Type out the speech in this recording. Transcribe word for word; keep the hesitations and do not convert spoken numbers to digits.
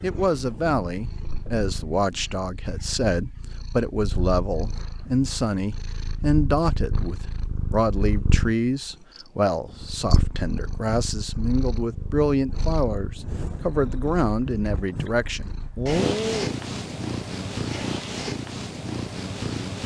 It was a valley, as the watchdog had said, but it was level and sunny and dotted with broad-leaved trees, while soft tender grasses mingled with brilliant flowers covered the ground in every direction.